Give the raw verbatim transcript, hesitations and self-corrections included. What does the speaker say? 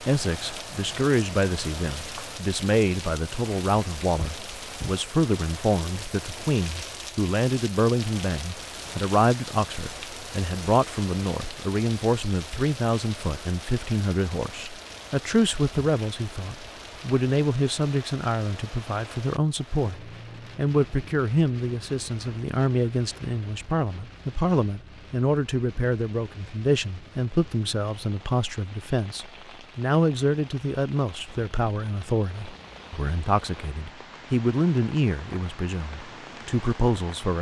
Essex, discouraged by this event, dismayed by the total rout of Waller, was further informed that the Queen, who landed at Burlington Bay, had arrived at Oxford, and had brought from the north a reinforcement of three thousand foot and fifteen hundred horse. A truce with the rebels, he thought, would enable his subjects in Ireland to provide for their own support, and would procure him the assistance of the army against the English Parliament. The Parliament, in order to repair their broken condition and put themselves in a posture of defense, now exerted to the utmost their power and authority. Were intoxicated, he would lend an ear, it was presumed, to proposals for